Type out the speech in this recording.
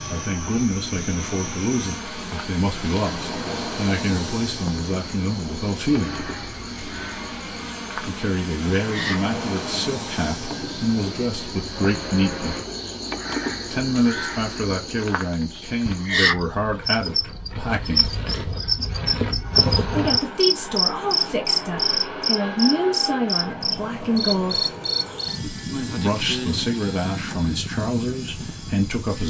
I thank goodness I can afford to lose them if they must be lost, and I can replace them this afternoon without feeling it. He carried a very immaculate silk hat and was dressed with great neatness. 10 minutes after that cablegram came, they were hard at it, packing. I got the feed store all fixed up, and a new sign on it, black and gold. He brushed the cigarette ash from his trousers and took up his